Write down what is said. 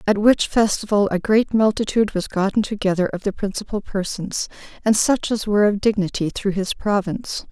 at which festival a great multitude was gotten together of the principal persons, and such as were of dignity through his province.